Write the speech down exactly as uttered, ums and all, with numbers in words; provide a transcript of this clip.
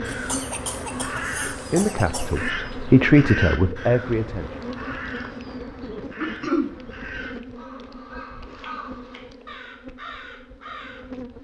In the capital, he treated her with every attention.